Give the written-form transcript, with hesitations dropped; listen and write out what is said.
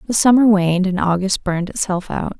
The summer waned and August burned itself out.